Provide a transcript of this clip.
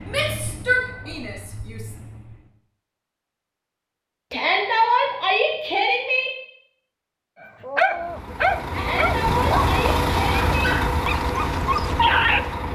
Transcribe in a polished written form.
Mr. Penis, you... $10? Are you kidding me? $10?